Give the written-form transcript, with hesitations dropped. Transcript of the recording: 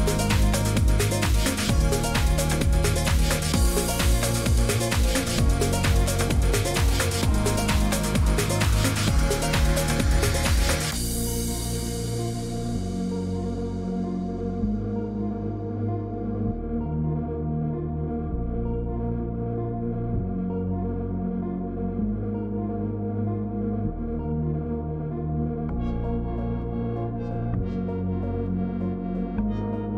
(no speech)